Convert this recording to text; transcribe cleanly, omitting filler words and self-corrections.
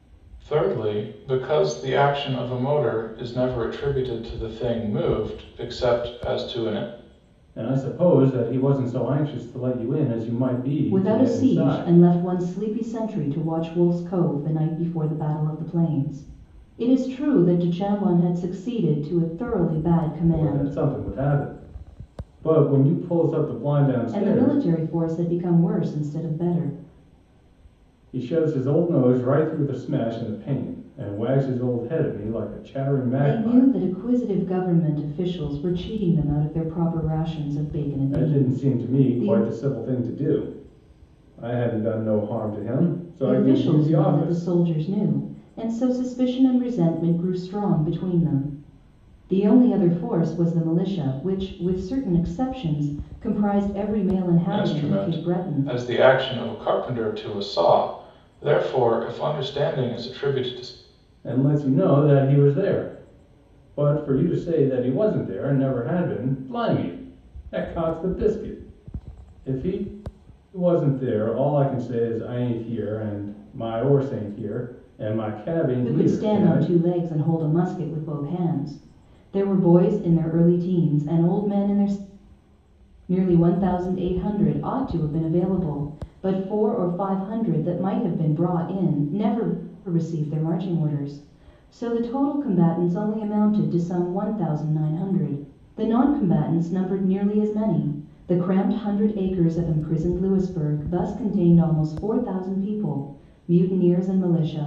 Thirdly, because the action of a motor is never attributed to the thing moved, except as to an... And I suppose that he wasn't so anxious to let you in as you might be. Without a siege, and left one sleepy sentry to watch Wolf's Cove the night before the Battle of the Plains. It is true that de Chamblon had succeeded to a thoroughly bad command. Well, that's something with habit. But when you pulls up the blind downstairs... And the military force had become worse instead of better. He shoves his old nose right through the smash in the pane, and wags his old head at me like a chattering magpie. They knew that acquisitive government officials were cheating them out of their proper rations of bacon and beans. That didn't seem to me quite the civil thing to do. I hadn't done no harm to him, so I gave him the office. The soldiers knew, and so suspicion and resentment grew strong between them. The only other force was the militia, which, with certain exceptions, comprised every male inhabitant of Cape Breton. As the action of a carpenter to a saw. Therefore, if understanding is attributed to... And lets you know that he was there. But for you to say that he wasn't there and never had been, blimey, that cocks the biscuit. If he wasn't there, all I can say is I ain't here, and my horse ain't here, and my cab ain't here. Who could stand on two legs and hold a musket with both hands? There were boys in their early teens and old men in their... Nearly 1,800 ought to have been available, but 400 or 500 that might have been brought in never received their marching orders. So the total combatants only amounted to some 1,900. The non-combatants numbered nearly as many. The cramped 100 acres of imprisoned Louisbourg thus contained almost 4,000 people, mutineers and militia.